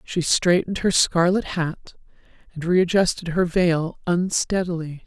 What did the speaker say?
She straightened her scarlet hat and readjusted her veil unsteadily.